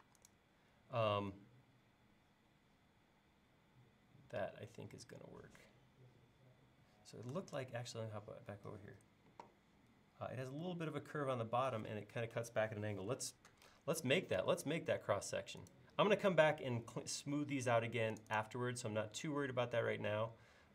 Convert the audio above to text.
That I think is going to work. So it looked like, actually, let me hop back over here. It has a little bit of a curve on the bottom, and it kind of cuts back at an angle. Let's make that. Let's make that cross section. I'm going to come back and smooth these out again afterwards, so I'm not too worried about that right now.